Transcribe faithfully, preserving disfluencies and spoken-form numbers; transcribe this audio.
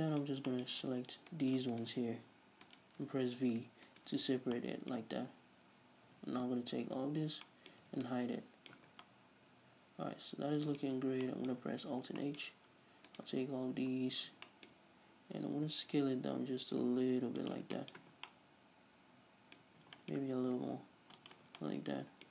And I'm just going to select these ones here and press V to separate it like that. And I'm going to take all this and hide it. Alright, so that is looking great. I'm going to press Alt and H. I'll take all these and I'm going to scale it down just a little bit like that. Maybe a little more like that.